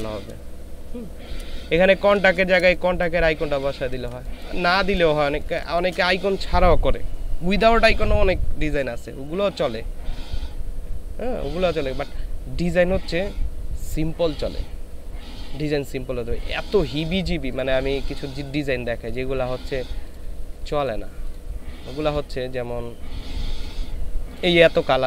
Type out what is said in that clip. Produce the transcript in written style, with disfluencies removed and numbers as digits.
হবে। এখানে কন্টাক্টের জায়গায় কন্টাক্টের আইকনটা বসায় দিলে হয়, না দিলেও হয়। অনেকে আইকন ছাড়াও করে, উইদাউট আইকনও অনেক ডিজাইন আছে, ওগুলোও চলে। হ্যাঁ, ওগুলোও চলে, বাট ডিজাইন হচ্ছে সিম্পল চলে। ডিজাইন সিম্পল হতে হবে, এত হিবিজিবি মানে আমি কিছু ডিজাইন দেখাই যেগুলো হচ্ছে চলে না। ওগুলো হচ্ছে যেমন এই এত কালার